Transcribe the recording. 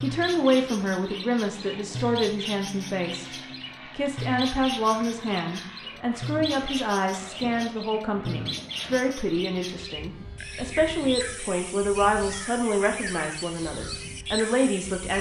He turned away from her with a grimace that distorted his handsome face, kissed Anna Pavlovna's hand, and screwing up his eyes, scanned the whole company. Very pretty and interesting, especially at the point where the rivals suddenly recognized one another, and the ladies looked